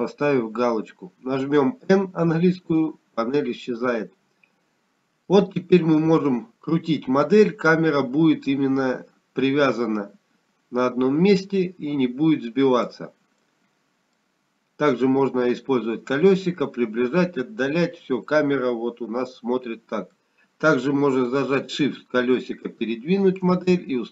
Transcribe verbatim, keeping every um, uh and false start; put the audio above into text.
поставив галочку. Нажмем N английскую, панель исчезает. Вот теперь мы можем крутить модель, камера будет именно привязана на одном месте и не будет сбиваться. Также можно использовать колесико, приближать, отдалять. Все, камера вот у нас смотрит так. Также можно зажать Shift, колесико, передвинуть модель и установить.